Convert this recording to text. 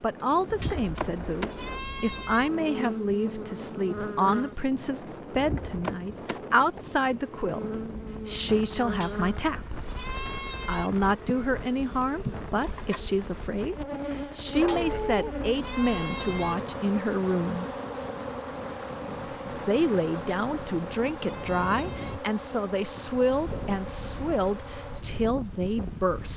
"But all the same," said Boots, "if I may have leave to sleep on the Princess's bed to night, outside the quilt, she shall have my tap. I'll not do her any harm, but if she's afraid, she may set 8 men to watch in her room." They lay down to drink it dry, and so they swilled and swilled till they burst.